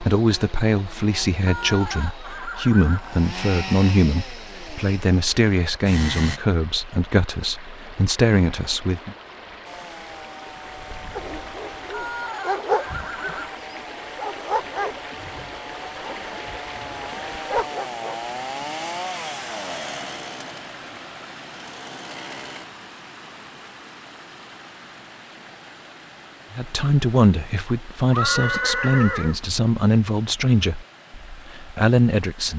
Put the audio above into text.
and always the pale, fleecy-haired children, human and third non-human, played their mysterious games on the curbs and gutters, and staring at us with had time to wonder if we'd find ourselves explaining things to some uninvolved stranger. Alan Edrickson.